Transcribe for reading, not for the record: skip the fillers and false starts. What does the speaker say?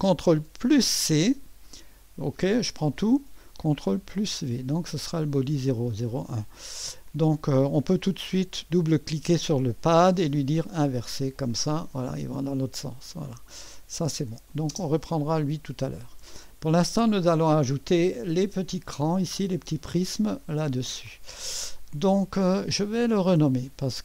CTRL plus C, ok, je prends tout, CTRL plus V, donc ce sera le body 001. Donc on peut tout de suite double-cliquer sur le pad et lui dire inverser, comme ça, voilà, il va dans l'autre sens, voilà. Ça c'est bon, donc on reprendra lui tout à l'heure. Pour l'instant, nous allons ajouter les petits crans ici, les petits prismes là-dessus. Donc je vais le renommer, parce